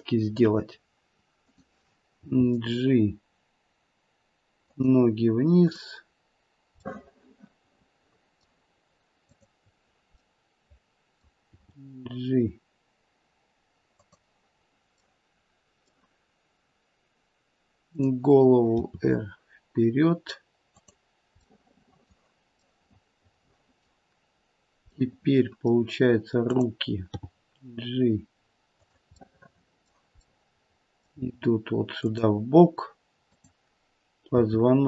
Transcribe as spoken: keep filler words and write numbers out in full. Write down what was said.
сделать. G. Ноги вниз. G. Голову R вперед. Теперь получается руки G идут вот сюда в бок. Позвонок